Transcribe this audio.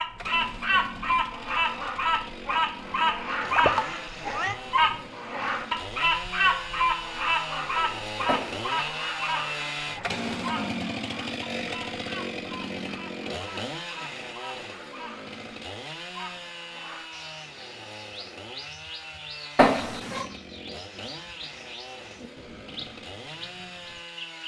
(no speech)